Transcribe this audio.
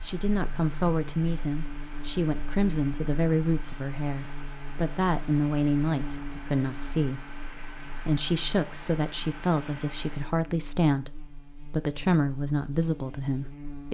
She did not come forward to meet him. She went crimson to the very roots of her hair, but that, in the waning light, he could not see. And she shook so that she felt as if she could hardly stand, but the tremor was not visible to him.